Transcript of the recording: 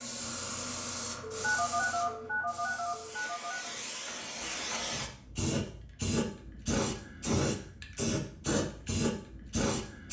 (no speech)